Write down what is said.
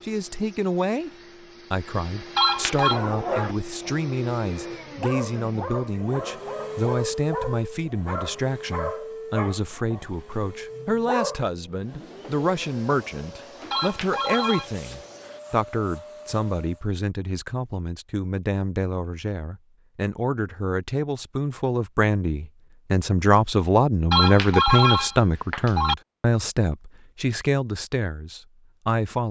"She is taken away?" I cried, starting up and with streaming eyes gazing on the building which, though I stamped my feet in my distraction, I was afraid to approach. "Her last husband, the Russian merchant, left her everything." Dr. Somebody presented his compliments to Madame de la Rougierre, and ordered her a tablespoonful of brandy and some drops of laudanum whenever the pain of stomach returned. By a step she scaled the stairs, I following.